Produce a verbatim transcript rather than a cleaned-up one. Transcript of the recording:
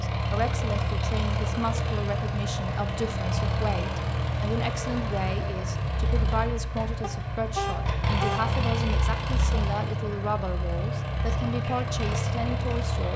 are excellent for training his muscular recognition of difference of weight, and an excellent way is to put various quantities of birdshot into half a dozen exactly similar little rubber balls that can be purchased at any toy store